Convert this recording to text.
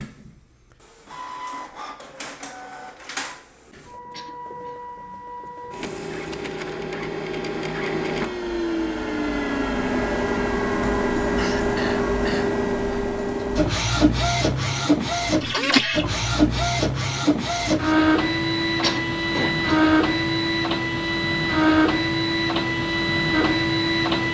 (no speech)